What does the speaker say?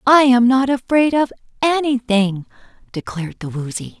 I am not afraid of anything," declared the Woozy.